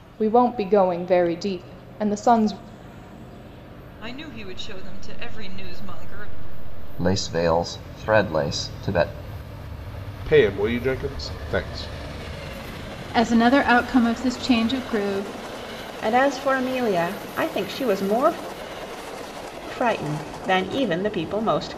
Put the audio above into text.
We won't be going very deep, and the sun's... I knew he would show them to every newsmonger. Lace veils, thread lace, Tibet. Pay him, will you, Jenkins? Thanks. As another outcome of this change of groove... And as for Amelia, I think she was more frightened than even the people most